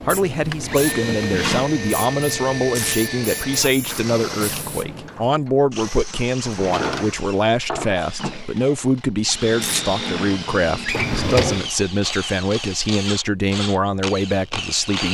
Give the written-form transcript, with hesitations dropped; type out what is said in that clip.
Hardly had he spoken than there sounded the ominous rumble and shaking that presaged another earthquake. On board were put cans of water, which were lashed fast, but no food could be spared to stock the rude craft. "This doesn't it," said Mr. Fenwick, as he and Mr. Damon were on their way back to the sleeping